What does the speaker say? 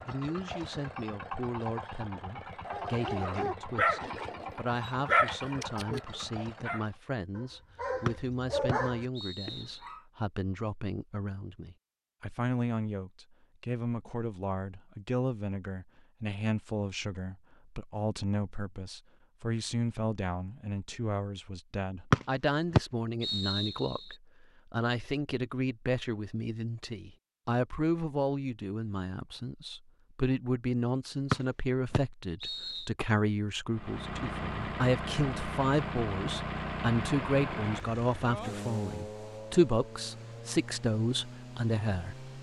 The news you sent me of poor Lord Pembroke gave me a little twist, but I have for some time perceived that my friends, with whom I spent my younger days, have been dropping around me. I finally unyoked, gave him a quart of lard, a gill of vinegar, and a handful of sugar, but all to no purpose, for he soon fell down, and in 2 hours was dead. I dined this morning at 9 o'clock, and I think it agreed better with me than tea. I approve of all you do in my absence, but it would be nonsense and appear affected to carry your scruples too far. I have killed 5 boars, and 2 great ones got off after falling, 2 bucks, 6 does, and a hare.